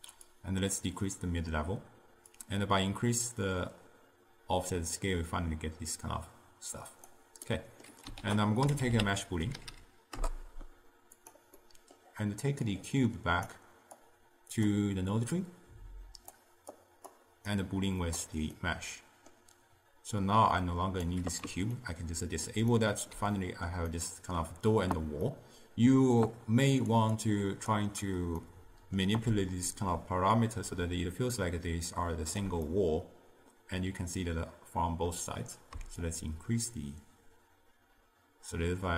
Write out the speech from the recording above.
And let's decrease the mid-level. And by increase the offset scale, we finally get this kind of stuff. Okay, and I'm going to take a mesh boolean and take the cube back to the node tree and the boolean with the mesh. So now I no longer need this cube. I can just disable that. Finally, I have this kind of door and the wall. You may want to try to manipulate this kind of parameter so that it feels like these are the single wall, and you can see that from both sides. So let's increase the solidify